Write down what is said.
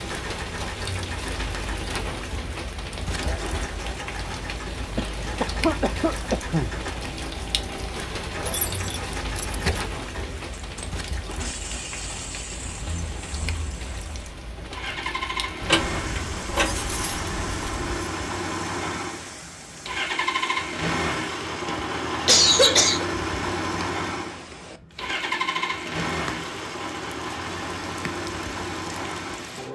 (no speech)